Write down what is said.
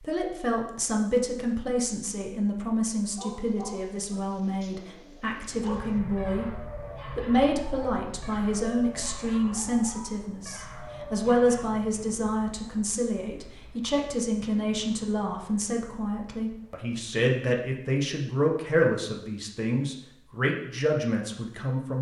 Philip felt some bitter complacency in the promising stupidity of this well-made, active-looking boy, but made polite by his own extreme sensitiveness, as well as by his desire to conciliate. He checked his inclination to laugh and said quietly, "He said that if they should grow careless of these things, great judgments would come from